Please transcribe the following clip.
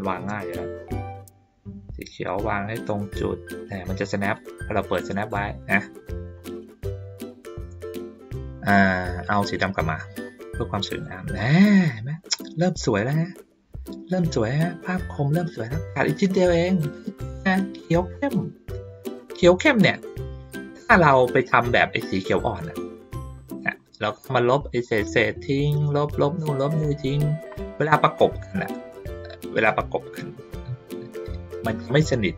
วางง่ายอยู่แล้วสีเขียววางให้ตรงจุดมันจะ snap เราเปิด snap ไว้นะเอาสีดำกลับมาเพื่อความสวยงามเริ่มสวยแล้วนะเริ่มสวยฮะภาพคมเริ่มสวยแล้วขาดอีกชิ้นเดียวเองนะเขียวเข้มเนี่ยถ้าเราไปทำแบบไอ้สีเขียวอ่อนแล้วมาลบไอ้เศษทิ้งลบนู่นลบนี่ทิ้งเวลาประกบกันมันไม่สนิท